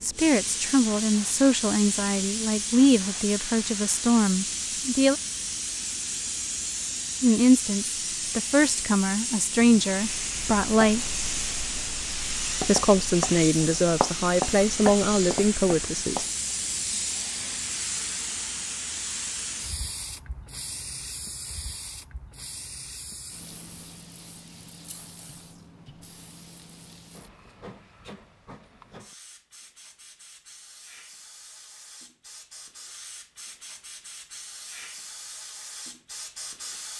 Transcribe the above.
Spirits trembled in the social anxiety like leaves at the approach of a storm. In an instant, the first comer, a stranger, brought light. Miss Constance Naden deserves a high place among our living poetesses.